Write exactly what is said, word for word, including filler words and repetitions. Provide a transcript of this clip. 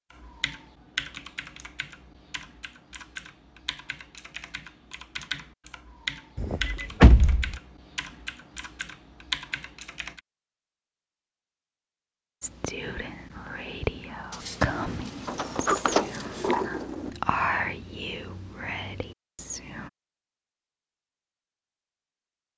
Student Radio coming soon. Are you ready? Soon.